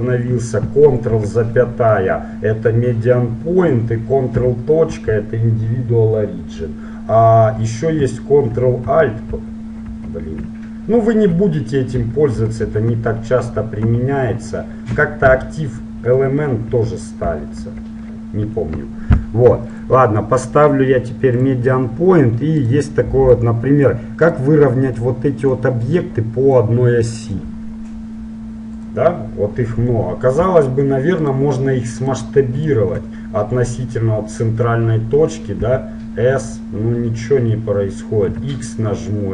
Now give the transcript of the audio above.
Установился Ctrl запятая, это Median Point, и Ctrl точка, это Individual Origin. А еще есть Ctrl Alt. Блин. Ну вы не будете этим пользоваться, это не так часто применяется. Как-то актив элемент тоже ставится. Не помню. Вот. Ладно, поставлю я теперь Median Point. И есть такое вот, например, как выровнять вот эти вот объекты по одной оси. Да, вот их много. Казалось бы, наверное, можно их смасштабировать относительно от центральной точки, да, S, ну ничего не происходит. X нажму,